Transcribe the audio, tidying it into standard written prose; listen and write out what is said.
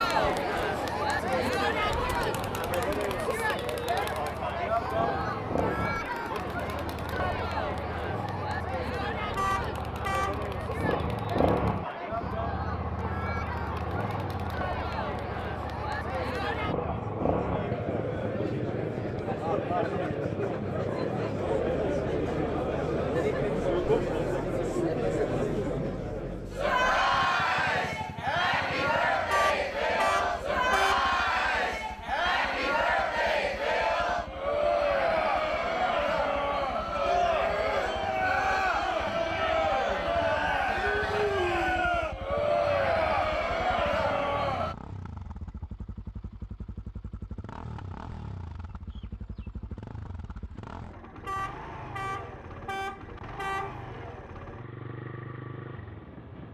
(no speech)